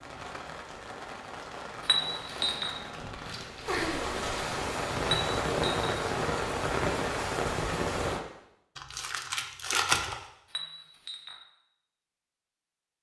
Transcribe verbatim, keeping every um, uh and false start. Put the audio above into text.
(no speech)